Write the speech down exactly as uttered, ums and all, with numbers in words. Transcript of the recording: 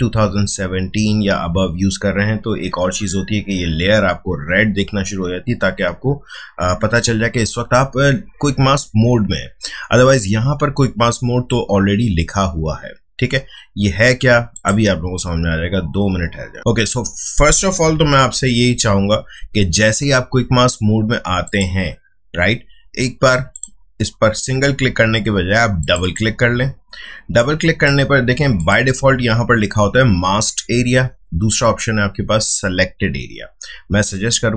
Two thousand seventeen या above use कर रहे हैं तो एक और चीज़ होती है कि ये लेयर आपको रेड दिखना शुरू हो जाती है, ताकि आपको आ, पता चल जाए कि इस वक्त आप क्विक मास्क मोड में है। अदरवाइज यहाँ पर क्विक मास्क मोड तो ऑलरेडी लिखा हुआ है, ठीक है। ये है क्या, अभी आप लोगों को समझ में आ जाएगा, दो मिनट है। Okay, so first of all तो मैं आपसे यही चाहूँगा कि जैसे ही आप क्विक मास्क मोड में आते हैं, राइट, एक बार इस पर सिंगल क्लिक करने के बजाय आप डबल क्लिक कर लें। डबल क्लिक करने पर देखें बाय डिफॉल्ट यहाँ पर लिखा होता है मास्क्ड एरिया, दूसरा ऑप्शन है आपके पास सेलेक्टेड एरिया। मैं सजेस्ट करूँ